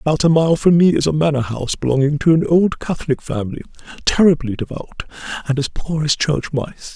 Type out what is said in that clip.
About a mile from me is a manor house belonging to an old Catholic family, terribly devout, and as poor as church mice.